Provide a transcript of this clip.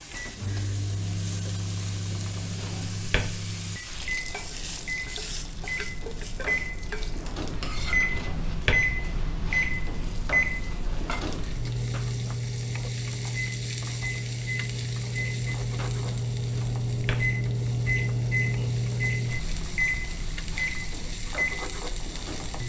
(no speech)